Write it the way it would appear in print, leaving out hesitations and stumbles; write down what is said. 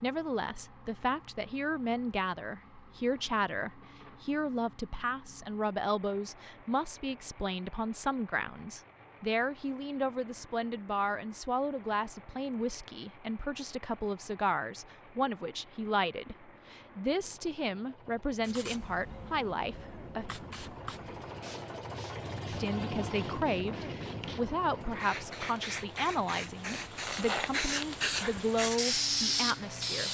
Nevertheless, the fact that here men gather, here chatter, here love to pass and rub elbows, must be explained upon some grounds. There he leaned over the splendid bar and swallowed a glass of plain whiskey and purchased a couple of cigars, one of which he lighted. This, to him, represented in part high life, because they craved, without perhaps consciously analysing it, the company, the glow, the atmosphere